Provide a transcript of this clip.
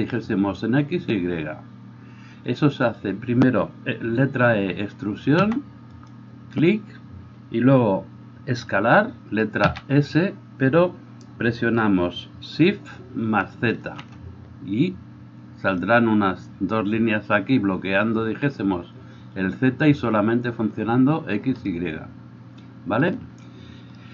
Dijésemos en X y Y. Eso se hace primero, letra E, extrusión, clic, y luego escalar, letra S, pero presionamos Shift más Z y saldrán unas dos líneas aquí bloqueando, dijésemos, el Z y solamente funcionando X y Y. ¿Vale?